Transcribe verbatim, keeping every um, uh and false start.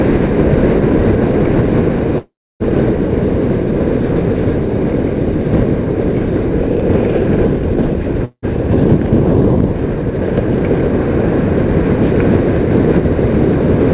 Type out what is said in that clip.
(no speech)